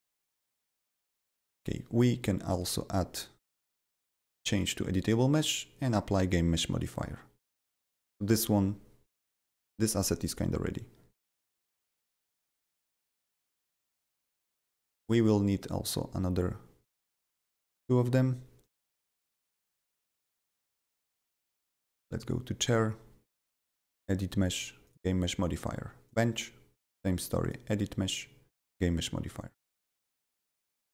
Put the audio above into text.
Okay, we can also add change to editable mesh and apply game mesh modifier. This asset is kind of ready. We will need also another 2 of them. Let's go to chair, edit mesh, game mesh modifier, bench, same story, edit mesh, game mesh modifier.